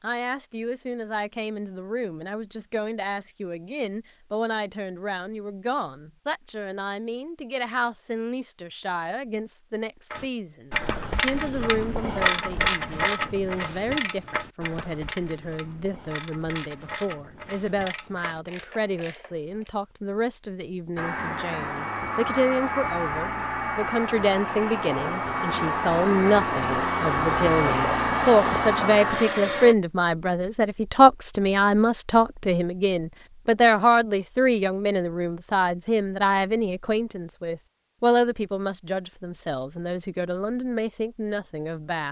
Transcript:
I asked you as soon as I came into the room, and I was just going to ask you again, but when I turned round you were gone. Fletcher and I mean to get a house in Leicestershire against the next season. She entered the rooms on Thursday evening with feelings very different from what had attended her thither the Monday before. Isabella smiled incredulously and talked the rest of the evening to James. The cotillions were over, the country dancing beginning, and she saw nothing of the Tilneys. Thorpe is such a very particular friend of my brother's that if he talks to me I must talk to him again, but there are hardly 3 young men in the room besides him that I have any acquaintance with. Well, other people must judge for themselves, and those who go to London may think nothing of Bath.